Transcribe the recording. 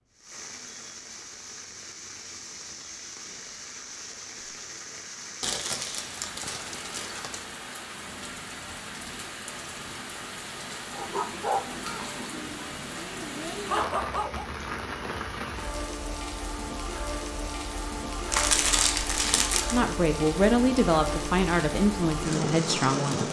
Not brave will readily develop the fine art of influencing the headstrong one.